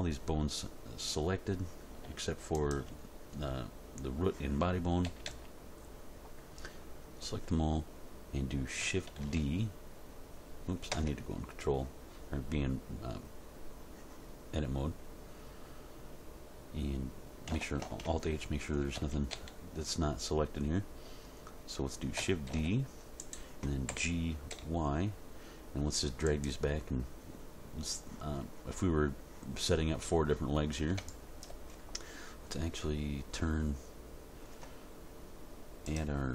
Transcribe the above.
all these bones selected except for the root and body bone. Select them all and do Shift D. Oops, I need to go in Control or be in edit mode, and make sure Alt H, make sure there's nothing that's not selected here. So let's do Shift D and then G Y, and let's just drag these back. And let's, if we were setting up 4 different legs here, to actually add our